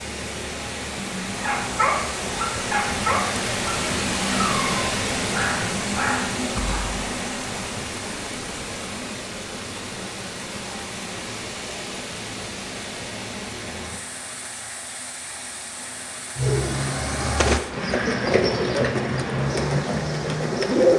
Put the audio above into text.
(no speech)